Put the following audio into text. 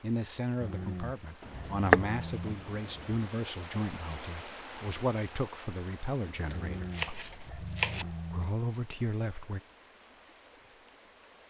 in the center of the compartment, on a massively braced universal joint mounting, was what I took for the repeller generator. Crawl over to your left where